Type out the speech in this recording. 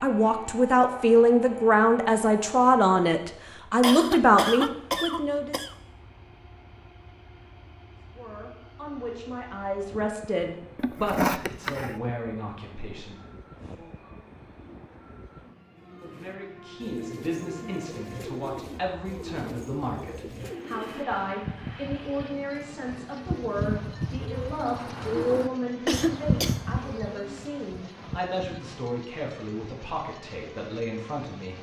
I walked without feeling the ground as I trod on it. I looked about me with no discernment on which my eyes rested. But it's a wearing occupation. Very keen as a business instinct to watch every turn of the market. How could I, in the ordinary sense of the word, be in love with a woman whose face I had never seen? I measured the story carefully with a pocket tape that lay in front of me.